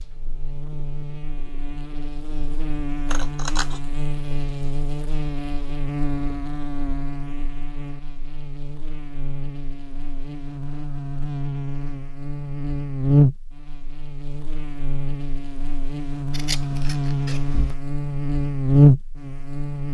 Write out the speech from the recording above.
(no speech)